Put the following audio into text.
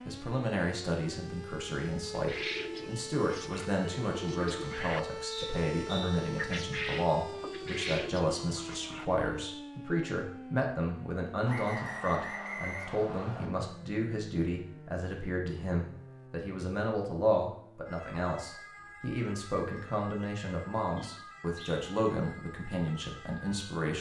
His preliminary studies had been cursory and slight, and Stuart was then too much engrossed in politics to pay the unremitting attention to the law, which that jealous mistress requires. The preacher met them with an undaunted front, and told them he must do his duty as it appeared to him, that he was amenable to law, but nothing else. He even spoke in condemnation of mobs, with Judge Logan the companionship and inspiration